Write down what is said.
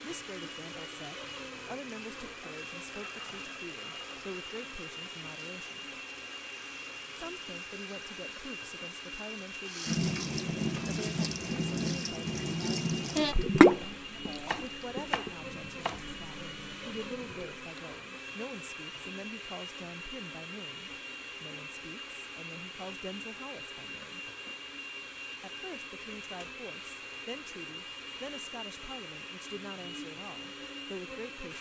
This great example set, other members took courage and spoke the truth freely, though with great patience and moderation. Some think that he went to get proofs against the parliamentary leaders, that they had implicitly invited him out. With whatever object he went to Scotland, he did little good by going. No one speaks, and then he calls John Pym by name. No one speaks, and then he calls Denzil Hollis by name. At first the king tried force, then treaty, then a Scottish parliament which did not answer at all, though with great patience